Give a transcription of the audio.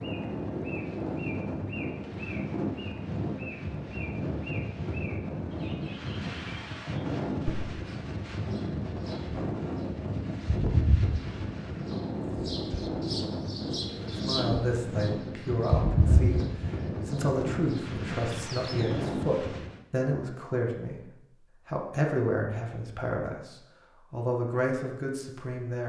Smile this thy pure up and see, since all the truth and trust's not yet its foot. Then it was clear to me how everywhere in heaven's paradise, although the grace of good supreme there